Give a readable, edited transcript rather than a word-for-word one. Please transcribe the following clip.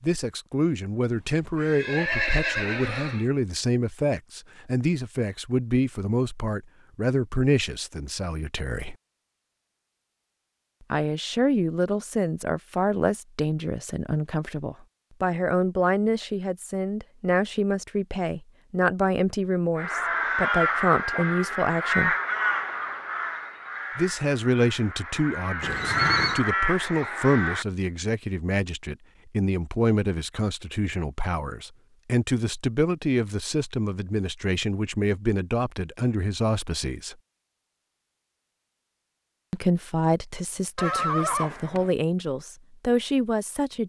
This exclusion, whether temporary or perpetual, would have nearly the same effects, and these effects would be, for the most part, rather pernicious than salutary. I assure you little sins are far less dangerous and uncomfortable. By her own blindness she had sinned, now she must repay, not by empty remorse, but by prompt and useful action. This has relation to two objects: to the personal firmness of the executive magistrate in the employment of his constitutional powers, and to the stability of the system of administration which may have been adopted under his auspices. Confide to Sister Teresa of the Holy Angels, though she was such a